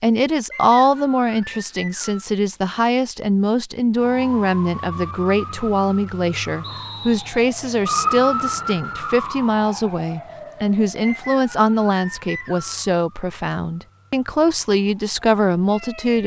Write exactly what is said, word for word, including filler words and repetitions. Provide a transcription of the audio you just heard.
And it is all the more interesting since it is the highest and most enduring remnant of the Great Tuolumne Glacier, whose traces are still distinct fifty miles away, and whose influence on the landscape was so profound. Looking closely, you discover a multitude